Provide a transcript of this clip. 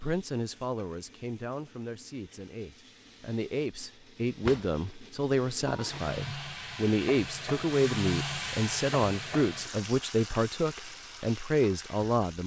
prince and his followers came down from their seats and ate, and the apes ate with them till they were satisfied, when the apes took away the meat and set on fruits, of which they partook, and praised Allah the